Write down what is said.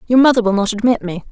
Your mother will not admit me.